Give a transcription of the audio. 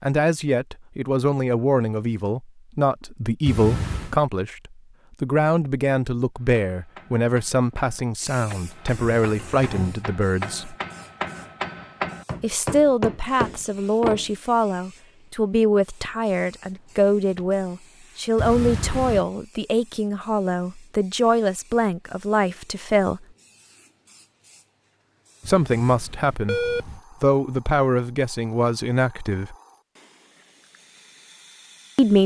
and as yet it was only a warning of evil, not the evil accomplished. The ground began to look bare whenever some passing sound temporarily frightened the birds. If still the paths of lore she follow, 'twill be with tired and goaded will. She'll only toil the aching hollow, the joyless blank of life to fill. Something must happen, though the power of guessing was inactive. Lead me